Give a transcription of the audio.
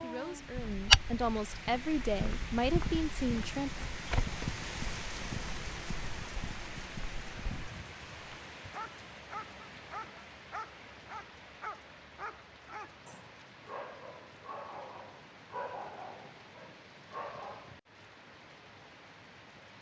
He rose early, and almost every day might have been seen tramping.